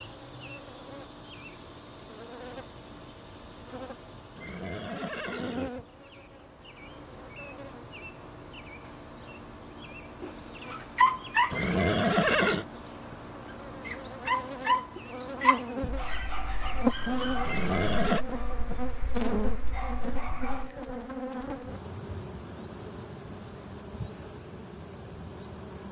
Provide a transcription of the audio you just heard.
(no speech)